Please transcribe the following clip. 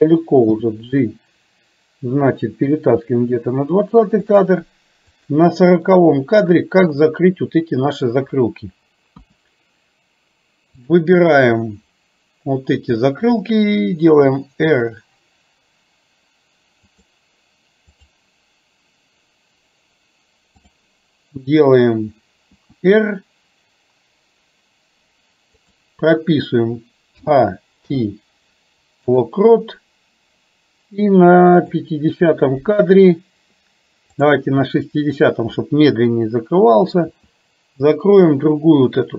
далеко уже G. Значит, перетаскиваем где-то на 20 кадр. На 40 кадре как закрыть вот эти наши закрылки. Выбираем вот эти закрылки и делаем R. Делаем R. Прописываем A и локрот. И на 50 кадре, давайте на 60, чтобы медленнее закрывался, закроем другую вот эту